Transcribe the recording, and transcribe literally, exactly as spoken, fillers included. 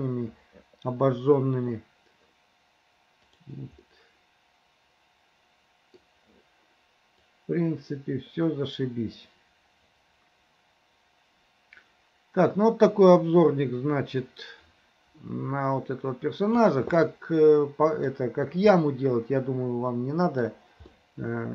обожженными. В принципе, все зашибись. Так, ну вот такой обзорник, значит, на вот этого персонажа. Как, это, как яму делать, я думаю, вам не надо.